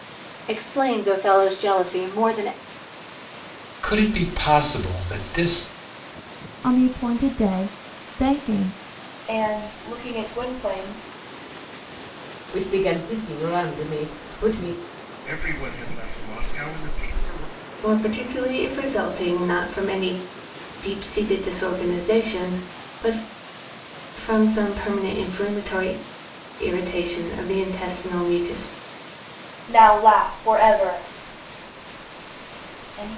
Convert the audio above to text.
Explains Othello's jealousy more than... Could it be possible that this... On the appointed day, baking, and looking at Gwynplaine, which began hissing around me, Everyone has left Moscow in the paper. More particularly if resulting not from any deep-seated disorganizations, but from some permanent inflammatory irritation of the intestinal mucus. Now laugh forever.